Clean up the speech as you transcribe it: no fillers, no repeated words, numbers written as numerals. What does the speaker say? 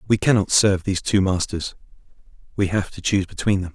We cannot serve these two masters. We have to choose between them.